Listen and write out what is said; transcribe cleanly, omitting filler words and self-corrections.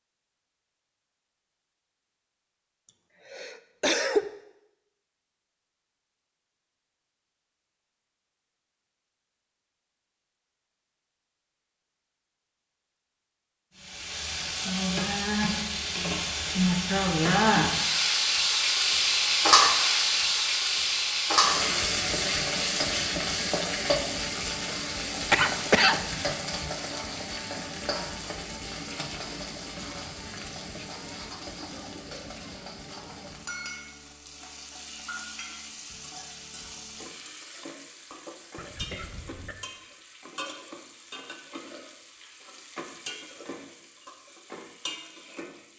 Ahora vamos a hablar.